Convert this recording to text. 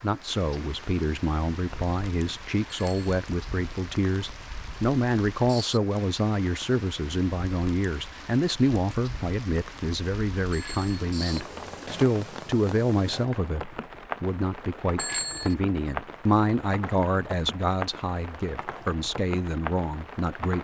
"Not so," was Peter's mild reply, his cheeks all wet with grateful tears. "No man recalls so well as I your services in bygone years, and this new offer, I admit, is very, very kindly meant. Still, to avail myself of it would not be quite convenient. Mine I guard as God's high gift, from scathe and wrong, not great